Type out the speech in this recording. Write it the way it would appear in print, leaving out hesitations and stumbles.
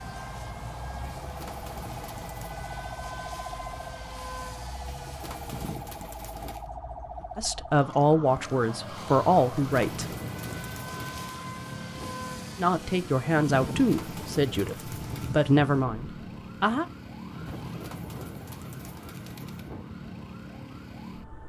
Best of all watchwords for all who write. Not take your hands out too, said Judith. But never mind. Aha!